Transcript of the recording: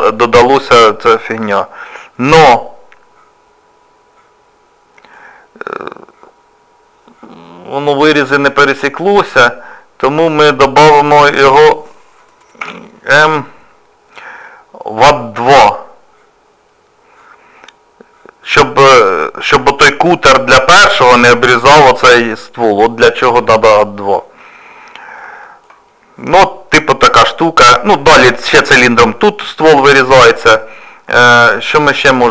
додалося ця фігня. Но воно вирізи не пересіклося, тому ми додамо його Ват2. Щоб той кутер для першого не обрізав оцей ствол. От для чого треба Ват2. Ну, типу така штука. Ну, далі ще циліндром тут ствол вирізається. Що ми ще можемо?